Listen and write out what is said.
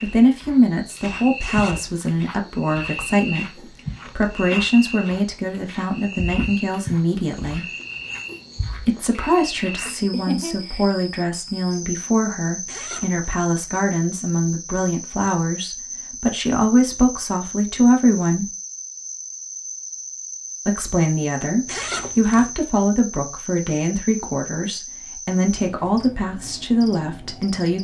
Within a few minutes, the whole palace was in an uproar of excitement. Preparations were made to go to the Fountain of the Nightingales immediately. It surprised her to see one so poorly dressed kneeling before her in her palace gardens among the brilliant flowers, but she always spoke softly to everyone. Explained the other, you have to follow the brook for a day and 3/4, and then take all the paths to the left until you